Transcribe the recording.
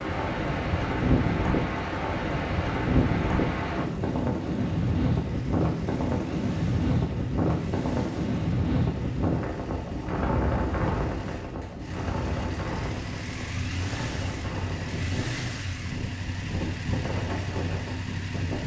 (no speech)